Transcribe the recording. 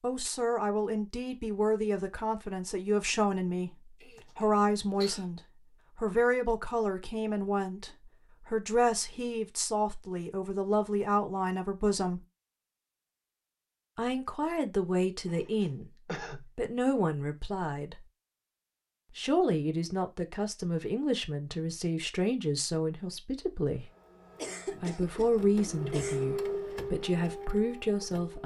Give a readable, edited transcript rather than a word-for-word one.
"Oh, sir, I will indeed be worthy of the confidence that you have shown in me." Her eyes moistened. Her variable color came and went. Her dress heaved softly over the lovely outline of her bosom. I inquired the way to the inn, but no one replied. Surely it is not the custom of Englishmen to receive strangers so inhospitably. I before reasoned with you, but you have proved yourself